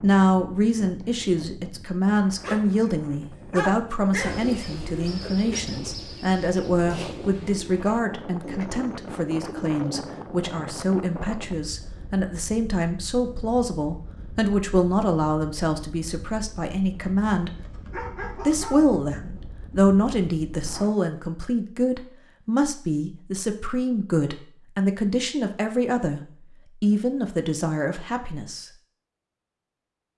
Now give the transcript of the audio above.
Now reason issues its commands unyieldingly, without promising anything to the inclinations, and, as it were, with disregard and contempt for these claims, which are so impetuous, and at the same time so plausible, and which will not allow themselves to be suppressed by any command. This will, then, though not indeed the sole and complete good, must be the supreme good, and the condition of every other, even of the desire of happiness.